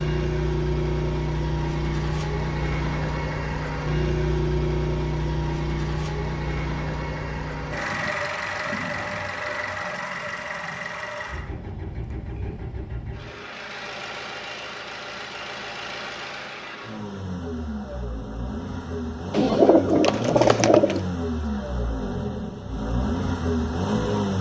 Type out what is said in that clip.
(no speech)